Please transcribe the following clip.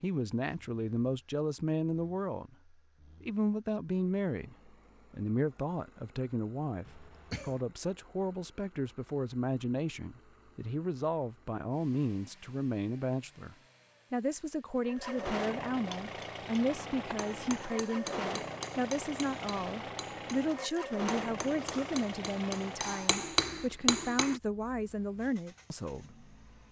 He was naturally the most jealous man in the world, even without being married, and the mere thought of taking a wife called up such horrible spectres before his imagination that he resolved by all means to remain a bachelor. Now this was according to the prayer of Alma, and this because he prayed in faith. Now this is not all. Little children do have words given unto them many times, which confound the wise and the learned.